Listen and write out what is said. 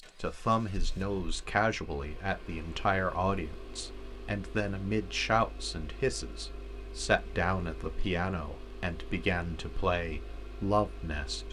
to thumb his nose casually at the entire audience, and then amid shouts and hisses, sat down at the piano and began to play Love Nest.